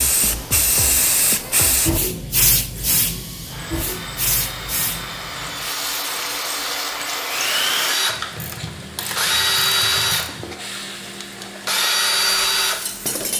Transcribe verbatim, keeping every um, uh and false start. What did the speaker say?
(no speech)